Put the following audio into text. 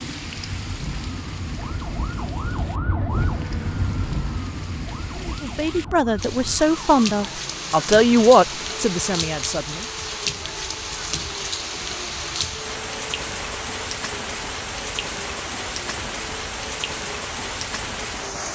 Your baby brother that we're so fond of. I'll tell you what, said the Psammead suddenly.